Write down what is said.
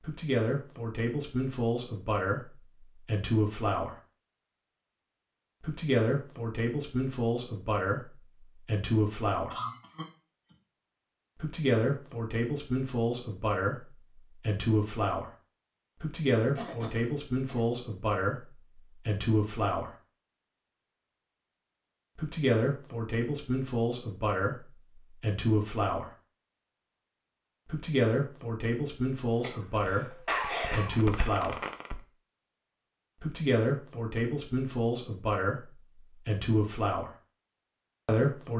Cook together 4 tablespoonfuls of butter and 2 of flour. Cook together 4 tablespoonfuls of butter and 2 of flour. Cook together 4 tablespoonfuls of butter and 2 of flour. Cook together 4 tablespoonfuls of butter and 2 of flour. Cook together 4 tablespoonfuls of butter and 2 of flour. Cook together 4 tablespoonfuls of butter and 2 of flour. Cook together 4 tablespoonfuls of butter and 2 of flour. Together 4